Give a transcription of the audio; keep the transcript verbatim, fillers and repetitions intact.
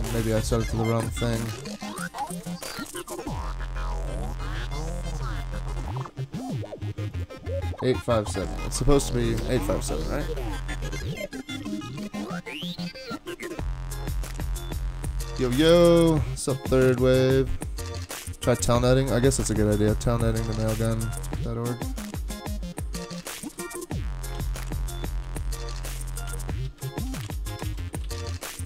Maybe I selected the wrong thing. eight five seven. It's supposed to be eight five seven, right? Yo yo! What's up, Third Wave? Try telnetting? I guess that's a good idea. Telnetting to mailgun dot org.